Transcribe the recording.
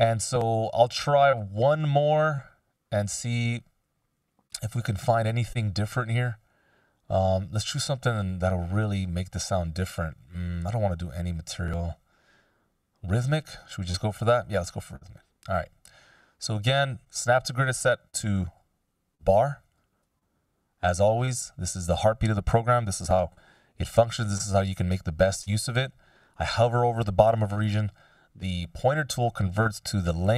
And so I'll try one more and see if we can find anything different here. Let's choose something that'll really make the sound different. I don't want to do any material. Rhythmic, should we just go for that? Yeah, let's go for rhythmic. All right. So again, snap to grid is set to bar. As always, this is the heartbeat of the program. This is how it functions. This is how you can make the best use of it. I hover over the bottom of a region. The pointer tool converts to the length